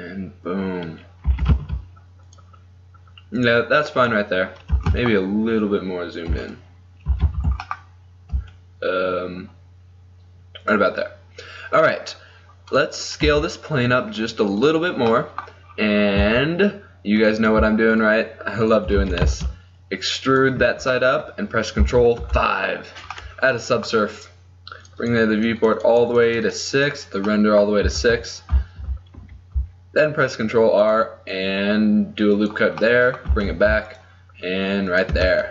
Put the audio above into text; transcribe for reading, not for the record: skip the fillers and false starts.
And boom. Yeah, that's fine right there. Maybe a little bit more zoomed in. Right about there. Alright, let's scale this plane up just a little bit more. And you guys know what I'm doing, right? I love doing this. Extrude that side up and press Control 5. Add a subsurf. Bring the viewport all the way to 6, the render all the way to 6. Then press Control R and do a loop cut there. Bring it back and right there.